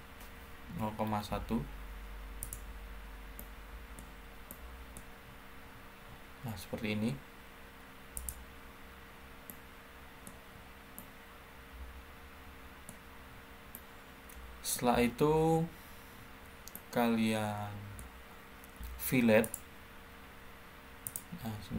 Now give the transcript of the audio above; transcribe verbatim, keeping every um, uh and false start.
nol koma satu. Nah, seperti ini. Setelah itu kalian fillet. Nah,